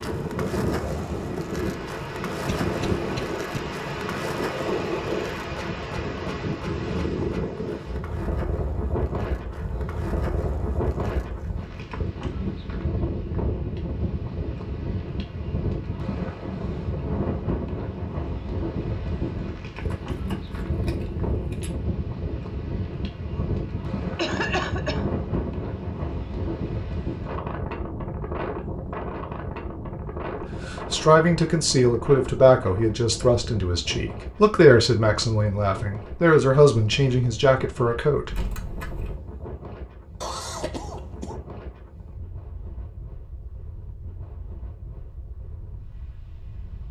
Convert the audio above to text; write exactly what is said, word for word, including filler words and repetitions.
Striving to conceal a quid of tobacco he had just thrust into his cheek. "Look there," said Maximilian, laughing. "There is her husband changing his jacket for a coat."